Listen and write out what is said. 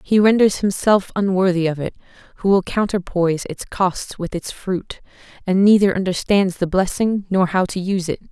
He renders himself unworthy of it, who will counterpoise its costs with its fruit, and neither understands the blessing nor how to use it.